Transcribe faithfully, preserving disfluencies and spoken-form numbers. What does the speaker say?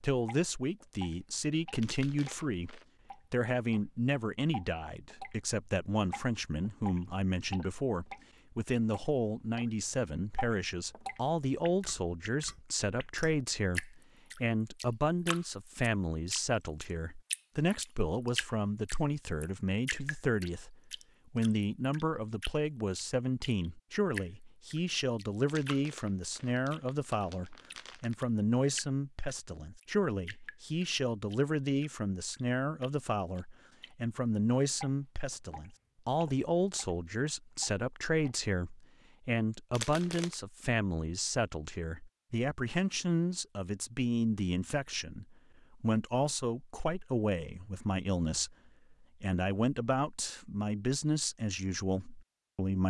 Till this week, the city continued free, there having never any died, except that one Frenchman, whom I mentioned before. Within the whole ninety-seven parishes, all the old soldiers set up trades here, and abundance of families settled here. The next bull was from the twenty-third of May to the thirtieth, when the number of the plague was seventeen. Surely he shall deliver thee from the snare of the fowler, and from the noisome pestilence. Surely he shall deliver thee from the snare of the fowler, and from the noisome pestilence. All the old soldiers set up trades here, and abundance of families settled here. The apprehensions of its being the infection went also quite away with my illness, and I went about my business as usual. My